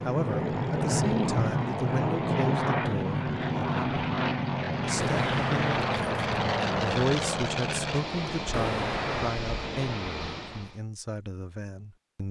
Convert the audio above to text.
However, at the same time that the window closed the door, a step had been heard, a voice which had spoken to the child crying out angrily from the inside of the van.